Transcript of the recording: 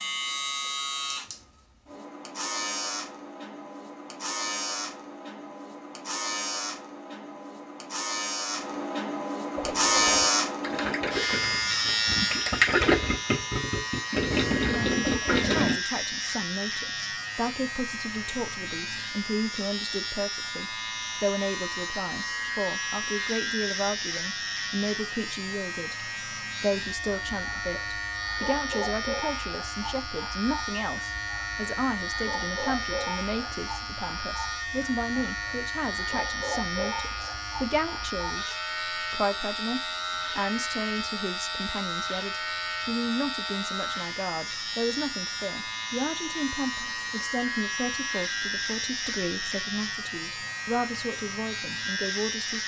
The child attracted some notice. Barclay positively talked to the beast until Yuko understood perfectly, though unable to reply, for, after a great deal of arguing, the noble creature yielded, though he still champed the bit. The Gauchos are agriculturists and shepherds and nothing else, as I have stated in a pamphlet on the natives of the Pampas, written by me, which has attracted some notice. "The Gauchos!" cried Paganel, and, turning to his companions, he added, "We need not have been so much on our guard. There was nothing to fear." The Argentine Pampas extend from the 34th to the 40th degree of southern latitude. He rather sought to avoid them, and gave orders to his